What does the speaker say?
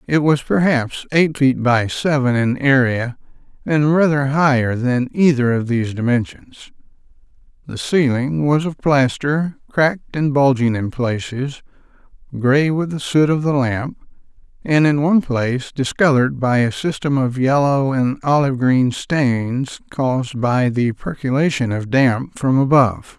It was perhaps 8 feet by 7 in area and rather higher than either of these dimensions. The ceiling was of plaster, cracked and bulging in places, gray with the soot of the lamp, and in one place discolored by a system of yellow and olive green stains caused by the percolation of damp from above.